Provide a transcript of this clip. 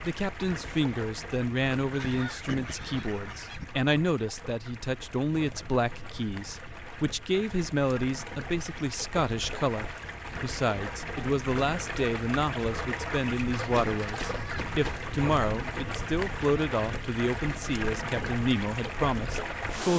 The captain's fingers then ran over the instrument's keyboards, and I noticed that he touched only its black keys, which gave his melodies a basically Scottish color. Besides, it was the last day the Nautilus would spend in these waterways, if tomorrow it still floated off to the open sea as Captain Nemo had promised.